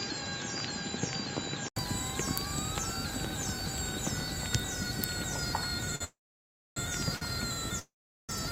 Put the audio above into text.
(no speech)